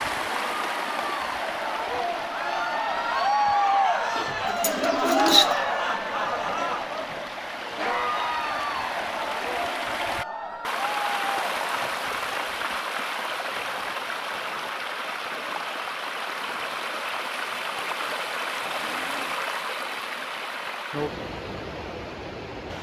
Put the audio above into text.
Nope.